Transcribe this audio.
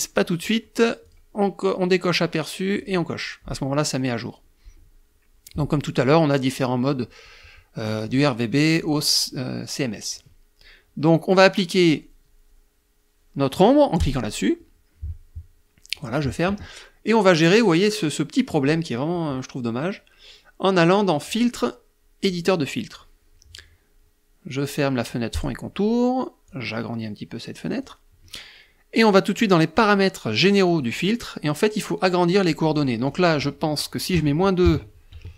pas tout de suite, on décoche aperçu et on coche. À ce moment-là, ça met à jour. Donc comme tout à l'heure, on a différents modes du RVB au CMS. Donc on va appliquer notre ombre en cliquant là-dessus. Voilà, je ferme. Et on va gérer, vous voyez, ce petit problème qui est vraiment, je trouve, dommage, en allant dans Filtre, Éditeur de filtre. Je ferme la fenêtre fond et contour, j'agrandis un petit peu cette fenêtre, et on va tout de suite dans les paramètres généraux du filtre, et en fait il faut agrandir les coordonnées. Donc là je pense que si je mets -2,